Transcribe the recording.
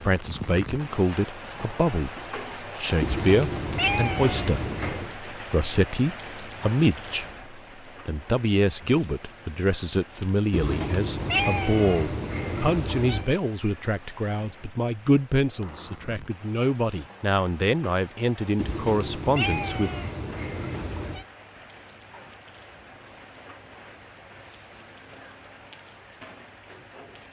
Francis Bacon called it a bubble, Shakespeare an oyster, Rossetti a midge, and W.S. Gilbert addresses it familiarly as a ball. Punch and his bells would attract crowds, but my good pencils attracted nobody. Now and then I have entered into correspondence with